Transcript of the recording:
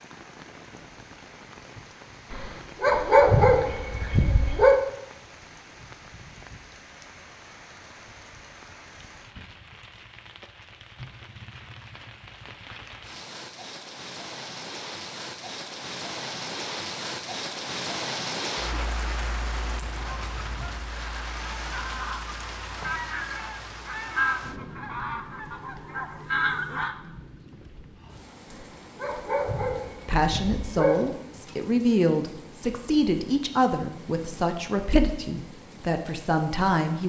Passionate souls, it revealed, succeeded each other with such rapidity that for some time he